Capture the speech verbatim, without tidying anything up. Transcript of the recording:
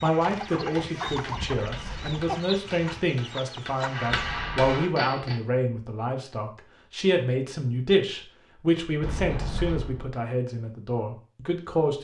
My wife did all she could to cheer us, and it was no strange thing for us to find that, while we were out in the rain with the livestock, she had made some new dish, which we would scent as soon as we put our heads in at the door. Good cause